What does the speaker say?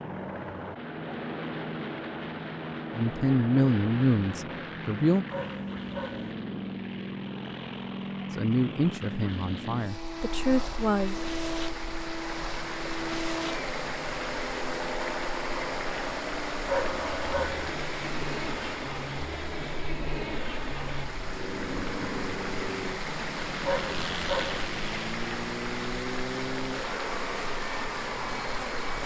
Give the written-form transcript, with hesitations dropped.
And 10 million moons. For real? It's a new inch of him on fire. The truth was...